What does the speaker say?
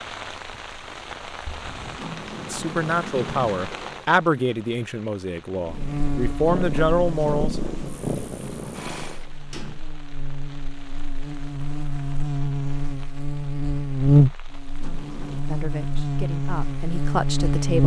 Supernatural power abrogated the ancient Mosaic law, reformed the general morals, Petrovich getting up, and he clutched at the table.